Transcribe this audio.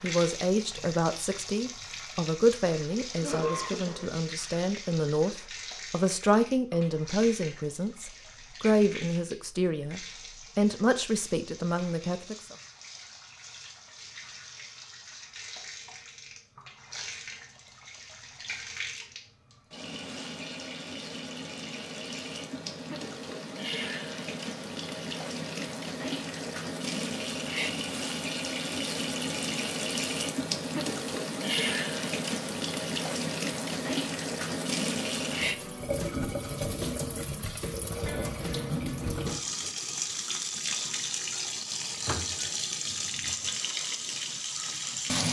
He was aged about 60, of a good family, as I was given to understand, in the north, of a striking and imposing presence, grave in his exterior, and much respected among the Catholics.